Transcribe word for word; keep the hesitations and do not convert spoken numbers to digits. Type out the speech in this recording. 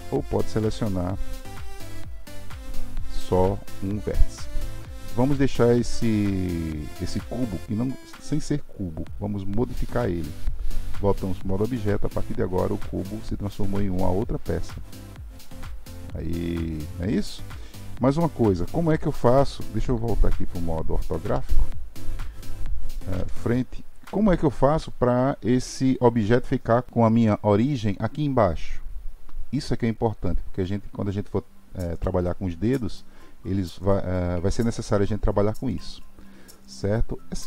ou pode selecionar só um vértice. Vamos deixar esse, esse cubo, que não, sem ser cubo, vamos modificar ele. Voltamos para o modo objeto. A partir de agora o cubo se transformou em uma outra peça. Aí, não é isso? Mais uma coisa, como é que eu faço? Deixa eu voltar aqui para o modo ortográfico. É, frente. Como é que eu faço para esse objeto ficar com a minha origem aqui embaixo? Isso é que é importante, porque a gente, quando a gente for é, trabalhar com os dedos, eles vai, é, vai ser necessário a gente trabalhar com isso, certo?